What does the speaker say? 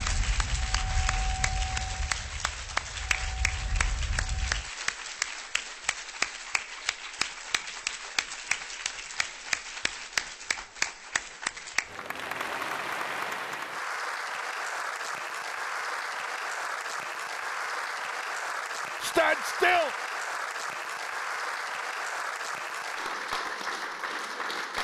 Stand still.